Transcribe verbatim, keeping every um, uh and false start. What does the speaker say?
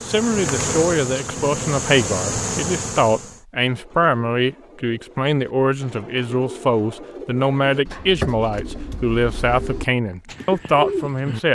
Similarly, the story of the expulsion of Hagar, it is thought, aims primarily to explain the origins of Israel's foes, the nomadic Ishmaelites who lived south of Canaan. No thought from himself.